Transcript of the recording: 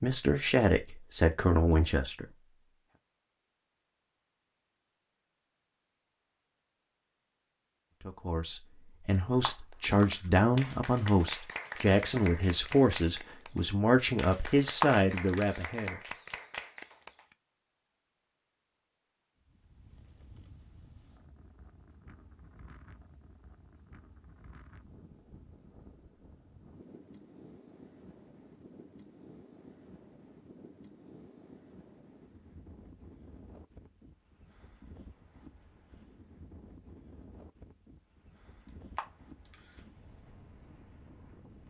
"Mr. Shattuck," said Colonel Winchester. Took horse, and host charged down upon host. Jackson with his forces was marching up his side of the Rappahannock.